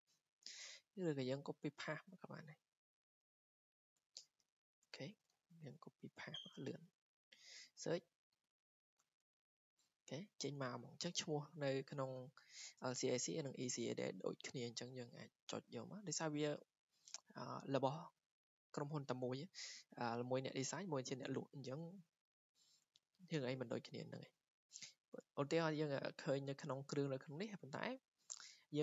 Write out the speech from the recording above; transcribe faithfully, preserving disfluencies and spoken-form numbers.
rồi cái dân copy path các bạn này. Ok, dân copy path lượn search. Ok, trên màu một chắc chua nơi cái nông lờ xê a xê nông e xê a để đổi cái này chẳng dừng chọn nhiều mà để sao bây giờ là bỏ trong hồn tầm môi á môi này design môi trên này lụt giống như ấy mình đổi cái này này. Ở đây giờ khơi như cái nông kêu là cái này hiện tại